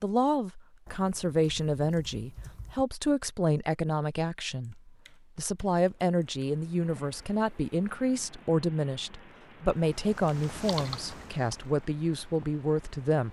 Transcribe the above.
The law of conservation of energy helps to explain economic action. The supply of energy in the universe cannot be increased or diminished, but may take on new forms, cast what the use will be worth to them